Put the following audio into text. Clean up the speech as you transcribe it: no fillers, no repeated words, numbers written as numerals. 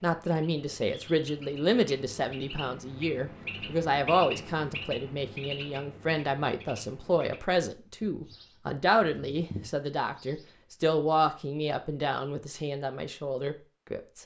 Not that I mean to say it's rigidly limited to 70 pounds a year, because I have always contemplated making any young friend I might thus employ a present too. Undoubtedly," said the doctor, still walking me up and down with his hand on my shoulder,